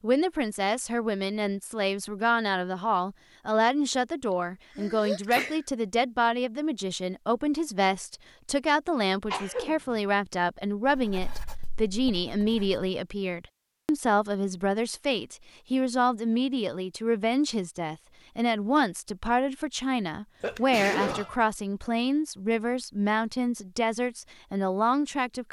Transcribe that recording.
When the princess, her women, and slaves were gone out of the hall, Aladdin shut the door, and going directly to the dead body of the magician, opened his vest, took out the lamp which was carefully wrapped up, and rubbing it, the genie immediately appeared. Himself of his brother's fate, he resolved immediately to revenge his death, and at once departed for China, where, after crossing plains, rivers, mountains, deserts, and a long tract of